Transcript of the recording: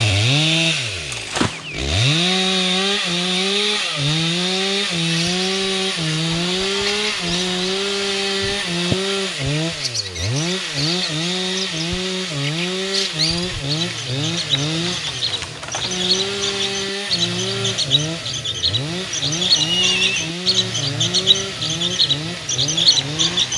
(no speech)